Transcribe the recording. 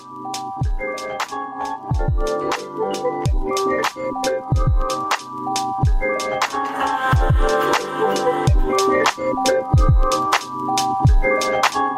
(no speech)